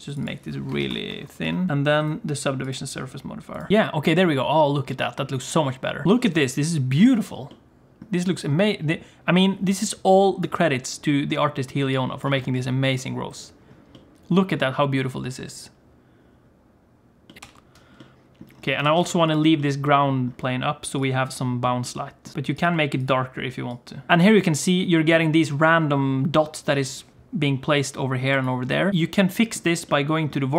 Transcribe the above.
Just make this really thin. And then the subdivision surface modifier. Yeah, okay, there we go. Oh, look at that. That looks so much better. Look at this. This is beautiful. This looks amazing. I mean, this is all the credits to the artist Heliona for making this amazing rose. Look at that, how beautiful this is. Okay, and I also want to leave this ground plane up so we have some bounce light. But you can make it darker if you want to. And here you can see you're getting these random dots that is being placed over here and over there. You can fix this by going to the